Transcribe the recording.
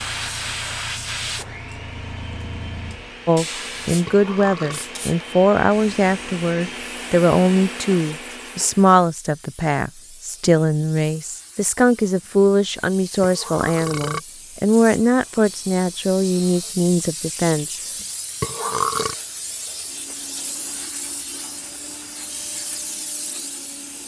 In good weather, and 4 hours afterward, there were only 2, the smallest of the pack, still in the race. The skunk is a foolish, unresourceful animal, and were it not for its natural, unique means of defense,